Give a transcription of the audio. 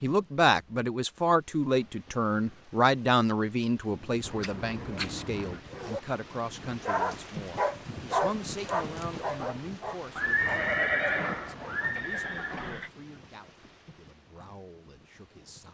He looked back, but it was far too late to turn, ride down the ravine to a place where the bank could be scaled, and cut across country once more. He swung Satan around on the new course with and loosed him into a freer gallop, with a growl that shook his sides.